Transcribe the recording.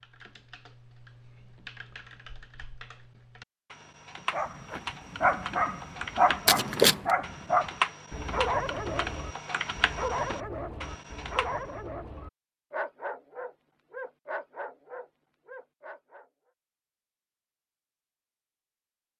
(no speech)